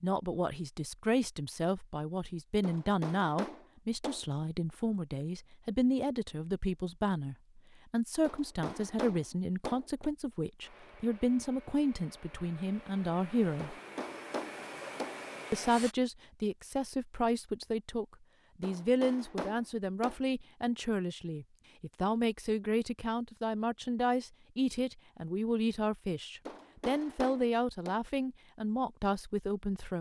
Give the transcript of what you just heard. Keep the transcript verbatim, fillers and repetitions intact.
Not but what he's disgraced himself by what he's been and done now. Mister Slide in former days had been the editor of the People's Banner, and circumstances had arisen in consequence of which there had been some acquaintance between him and our hero. The savages, the excessive price which they took, these villains would answer them roughly and churlishly. If thou make so great account of thy merchandise, eat it, and we will eat our fish. Then fell they out a-laughing, and mocked us with open throat.